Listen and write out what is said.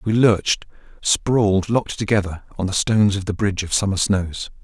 We lurched, sprawled, locked together on the stones of the bridge of summer snows.